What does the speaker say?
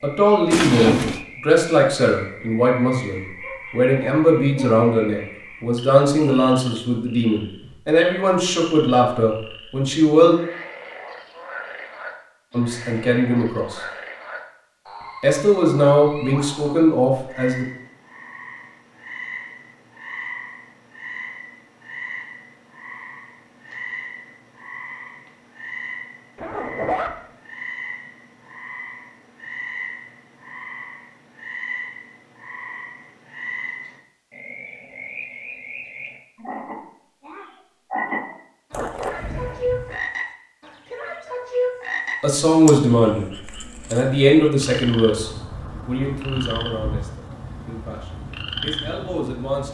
A tall lean woman, dressed like Sarah in white muslin, wearing amber beads around her neck, was dancing the lancers with the demon, and everyone shook with laughter when she whirled and carried him across. Esther was now being spoken of as the A song was demanded, and at the end of the second verse, William threw his arm around Esther in passion. His elbows advanced